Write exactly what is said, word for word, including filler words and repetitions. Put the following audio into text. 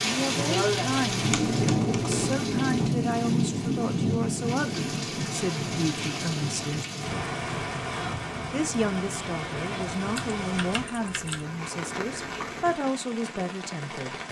You're very kind. So kind that I almost forgot you are so ugly, said Beauty earnestly. This youngest daughter was not only more handsome than her sisters, but also was better tempered.